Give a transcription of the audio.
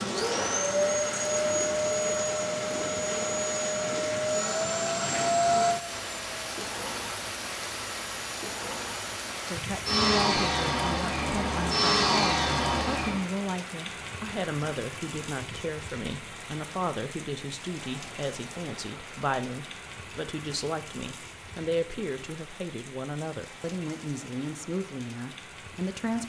So track me all pictures on WhatsApp. Hoping you will like it. I had a mother who did not care for me, and a father who did his duty, as he fancied, by me, but who disliked me, and they appear to have hated one another. But it went easily and smoothly enough, and the transfer